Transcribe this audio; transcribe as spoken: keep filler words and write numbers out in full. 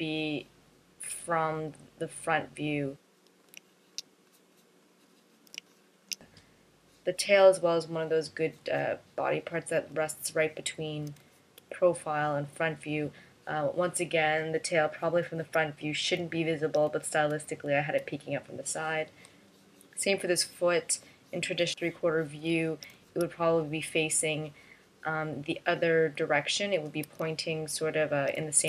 be from the front view. The tail as well is one of those good uh, body parts that rests right between profile and front view. Uh, once again, the tail probably from the front view shouldn't be visible, but stylistically I had it peeking up from the side. Same for this foot. In traditional three-quarter view, it would probably be facing um, the other direction. It would be pointing sort of uh, in the same